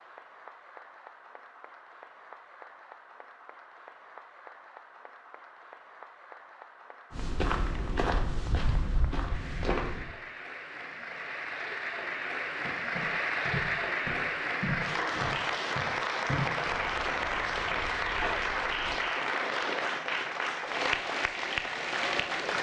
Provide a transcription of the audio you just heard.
(no speech)